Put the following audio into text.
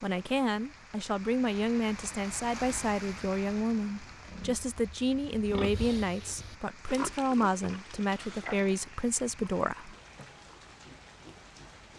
When I can, I shall bring my young man to stand side by side with your young woman, just as the genie in the Arabian Nights brought Prince Karamazan to match with the fairies Princess Bedora.